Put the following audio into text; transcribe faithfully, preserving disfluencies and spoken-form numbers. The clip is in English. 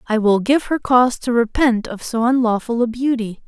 I will give her cause to repent of so unlawful a beauty.